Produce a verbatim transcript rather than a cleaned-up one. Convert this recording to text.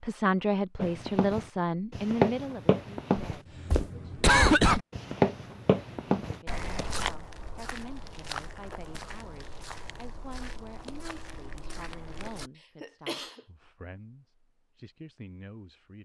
Cassandra had placed her little son in the middle of a huge bed, recommended to her by Betty Howard as one where a nice lady traveling alone could stop. Friends? She scarcely knows freedom.